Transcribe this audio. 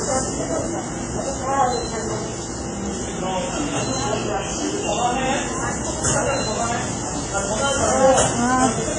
(no speech)